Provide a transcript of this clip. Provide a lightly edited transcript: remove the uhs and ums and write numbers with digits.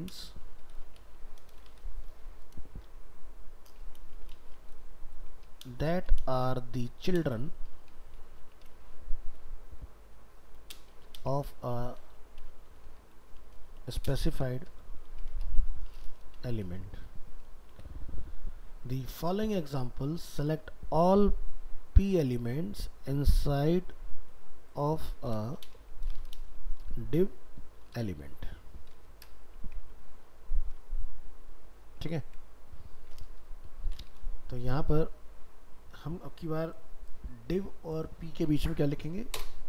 that are the children of a specified element. The following examples select all p elements inside of a div element. ठीक है, तो यहाँ पर हम अब की बार div और p के बीच में क्या लिखेंगे,